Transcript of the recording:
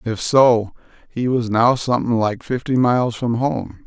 If so, he was now something like 50 miles from home.